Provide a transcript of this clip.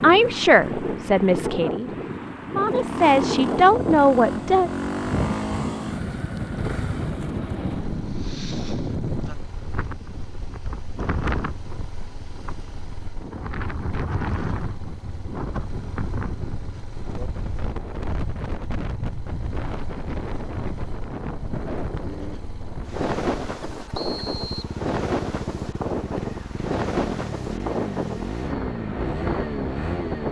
"I'm sure," said Miss Katy. "Mommy says she don't know what